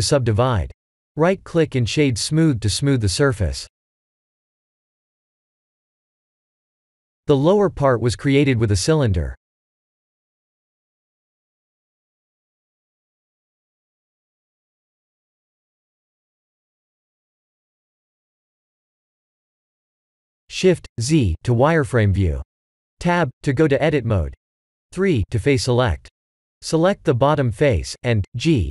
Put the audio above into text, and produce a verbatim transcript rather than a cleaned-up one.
Subdivide. Right-click and shade Smooth to smooth the surface. The lower part was created with a cylinder. Shift Z to wireframe view. Tab to go to edit mode. three to face select. Select the bottom face, and G